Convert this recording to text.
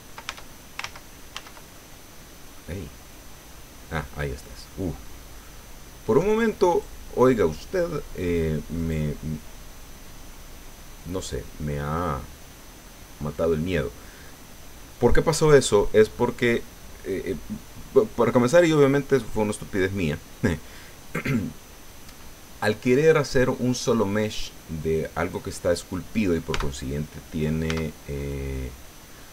Hey. Ah, ahí estás. Por un momento, oiga usted, no sé, me ha matado el miedo. ¿Por qué pasó eso? Es porque, para comenzar, y obviamente fue una estupidez mía, al querer hacer un solo mesh de algo que está esculpido y por consiguiente tiene